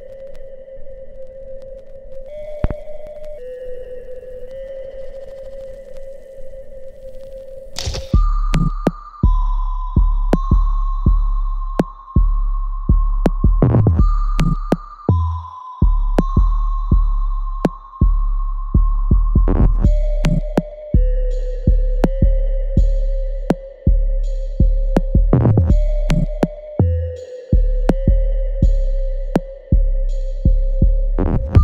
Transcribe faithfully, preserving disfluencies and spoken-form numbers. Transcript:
(no speech)